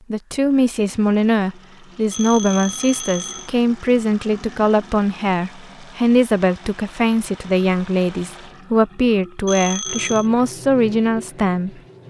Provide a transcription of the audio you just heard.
The two Mrs. Molyneux, these nobleman's sisters, came presently to call upon her, and Isabel took a fancy to the young ladies, who appeared to her to show a most original stamp.